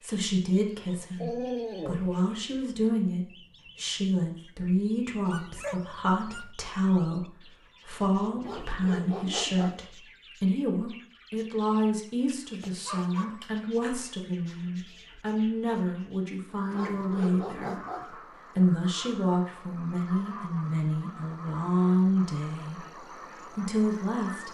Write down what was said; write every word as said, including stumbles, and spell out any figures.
So she did kiss him, but while she was doing it, she let three drops of hot tallow fall upon his shirt, and he awoke. It lies east of the sun and west of the moon, and never would you find your way there. And thus she walked for many and many a long day, until at last